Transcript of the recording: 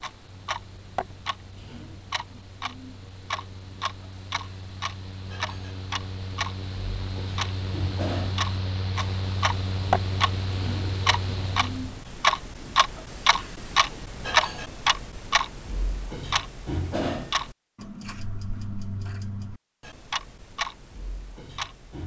(no speech)